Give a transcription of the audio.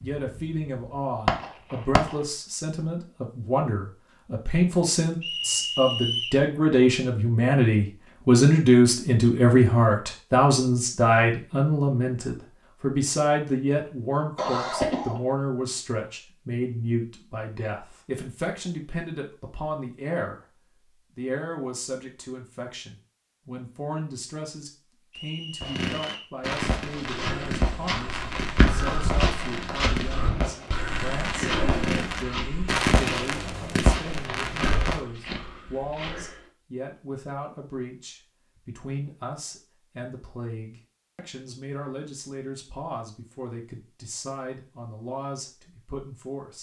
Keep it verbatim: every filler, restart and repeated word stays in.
Yet a feeling of awe, a breathless sentiment of wonder, a painful sense of the degradation of humanity was introduced into every heart. Thousands died unlamented, for beside the yet warm corpse, the mourner was stretched, made mute by death. If infection depended upon the air, the air was subject to infection. When foreign distresses came to be felt by us through the British commerce, we set ourselves to reply to enemies. France, Germany, Italy, Spain were opposed. Walls, yet without a breach, between us and the plague. Actions made our legislators pause before they could decide on the laws to be put in force.